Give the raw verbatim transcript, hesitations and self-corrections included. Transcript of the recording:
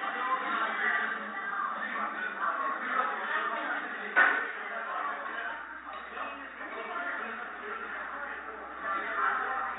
(no speech)